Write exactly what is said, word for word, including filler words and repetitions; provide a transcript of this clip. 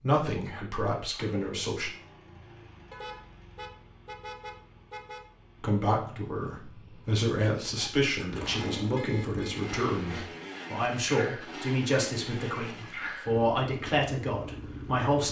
Nothing had perhaps given her so sh- come back to her as her aunt's suspicion that she was looking for his return. I am sure, do me justice with the Queen, for I declare to God, my whole